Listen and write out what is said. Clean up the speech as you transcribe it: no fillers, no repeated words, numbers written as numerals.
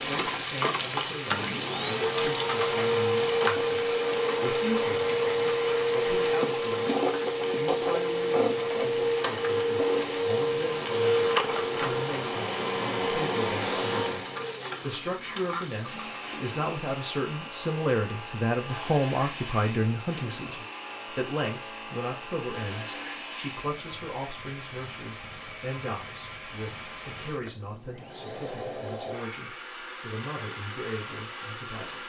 The structure of the nest is not without a certain similarity to that of the home occupied during the hunting season. At length, when October ends, she clutches her offspring's nursery and dies, and carries an authentic certificate of its origin to the mother invariably in the deposit.